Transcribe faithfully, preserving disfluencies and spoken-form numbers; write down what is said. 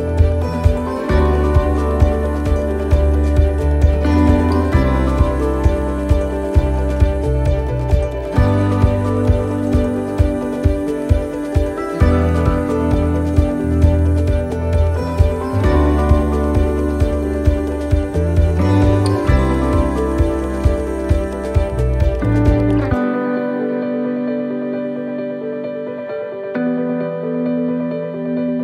(no speech)